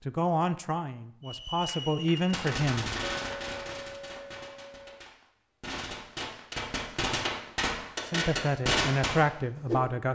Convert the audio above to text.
To go on trying was possible even for him. Sympathetic and attractive about Augustine.